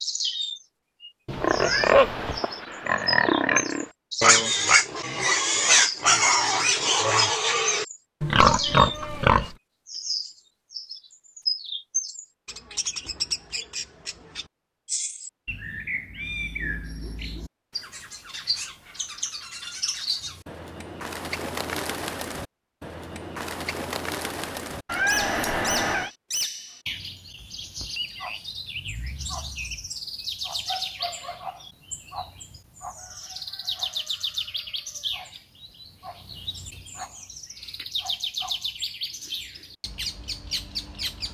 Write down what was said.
(no speech)